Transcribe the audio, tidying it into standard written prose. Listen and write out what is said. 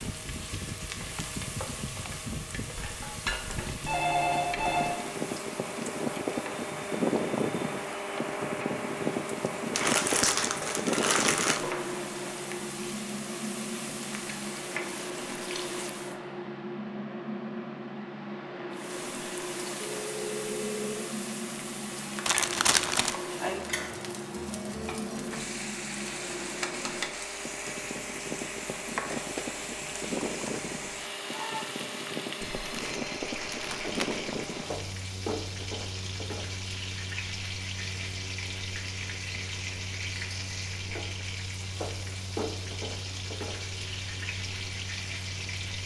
(no speech)